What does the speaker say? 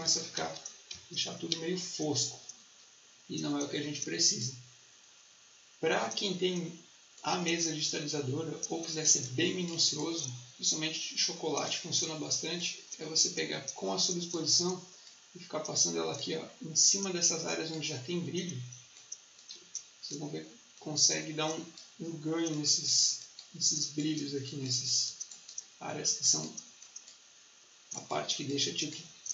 começa a deixar tudo meio fosco. E não é o que a gente precisa. Para quem tem a mesa digitalizadora ou quiser ser bem minucioso, principalmente chocolate funciona bastante, é você pegar com a sobreexposição e ficar passando ela aqui, ó, em cima dessas áreas onde já tem brilho. Vocês vão ver que consegue dar um ganho nesses brilhos aqui, nessas áreas que são a parte que deixa tipo